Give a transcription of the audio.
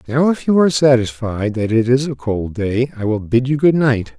Now if you are satisfied that it is a cold day, I will bid you good night.